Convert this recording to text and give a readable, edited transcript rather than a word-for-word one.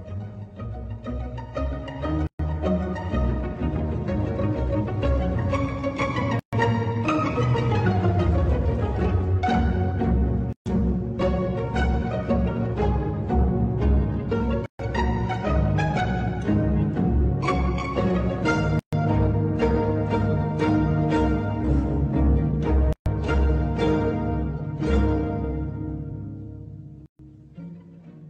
(no speech)